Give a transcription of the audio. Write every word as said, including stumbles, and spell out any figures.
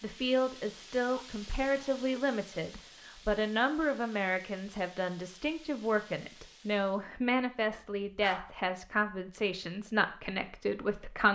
The field is still comparatively limited, but a number of Americans have done distinctive work in it. No, manifestly death has compensations not connected with the conquest.